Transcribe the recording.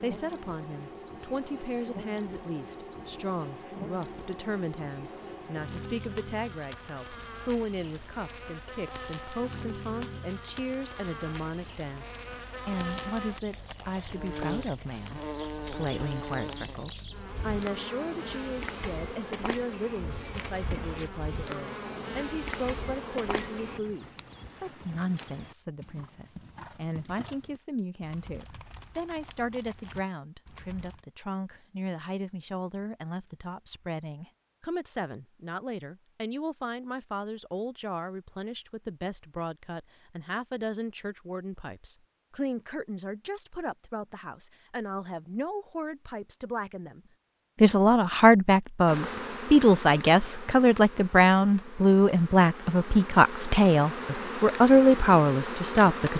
They set upon him 20 pairs of hands at least, strong, rough, determined hands, not to speak of the tagrag's help, who went in with cuffs and kicks and pokes and taunts and cheers and a demonic dance. And what is it I've to be proud of, ma'am? Politely inquired Freckles. I'm as sure that she is dead as that we are living, decisively replied the Earl, and he spoke but according to his belief. That's nonsense, said the princess, and if I can kiss him, you can too. Then I started at the ground, trimmed up the trunk near the height of my shoulder, and left the top spreading. Come at 7, not later, and you will find my father's old jar replenished with the best broadcut and half a dozen churchwarden pipes. Clean curtains are just put up throughout the house, and I'll have no horrid pipes to blacken them. There's a lot of hard-backed bugs, beetles I guess, colored like the brown, blue, and black of a peacock's tail. We're utterly powerless to stop the